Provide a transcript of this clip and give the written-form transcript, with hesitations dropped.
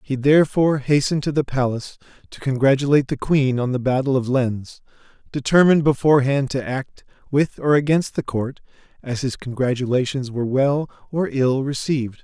He therefore hastened to the palace to congratulate the queen on the Battle of Lens, determined beforehand to act with or against the court, as his congratulations were well or ill received.